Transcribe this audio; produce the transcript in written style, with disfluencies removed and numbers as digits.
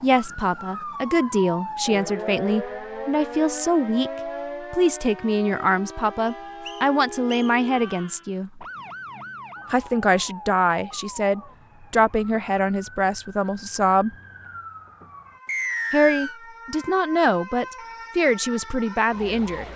Yes, Papa, a good deal, she answered faintly, and I feel so weak. Please take me in your arms, Papa. I want to lay my head against you. I think I should die, she said, dropping her head on his breast with almost a sob. Harry did not know, but feared she was pretty badly injured.